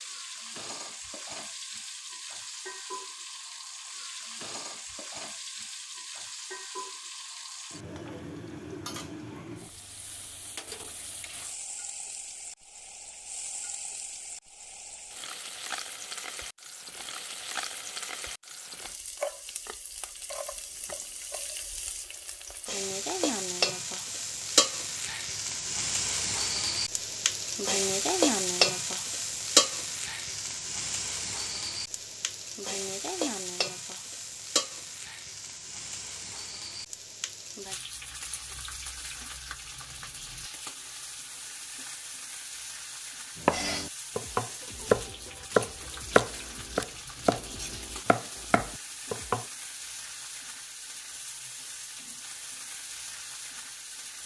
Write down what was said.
(no speech)